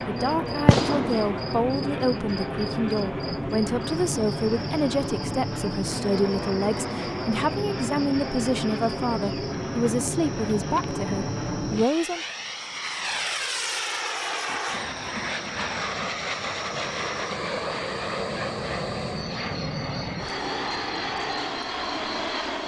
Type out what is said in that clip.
The dark-eyed little girl boldly opened the creaking door, went up to the sofa with energetic steps of her sturdy little legs, and having examined the position of her father, who was asleep with his back to her, rose on...